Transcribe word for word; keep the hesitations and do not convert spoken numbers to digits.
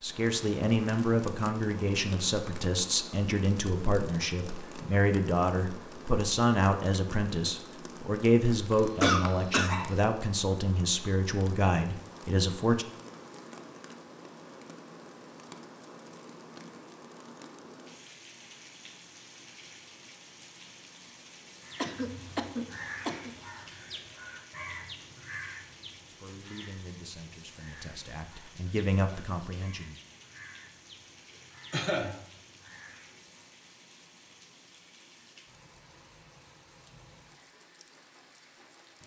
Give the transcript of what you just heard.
Scarcely any member of a congregation of separatists entered into a partnership, married a daughter, put a son out as apprentice, or gave his vote at an election without consulting his spiritual guide. It is a fortunate for relieving the dissenters from the Test Act and giving up the comprehension.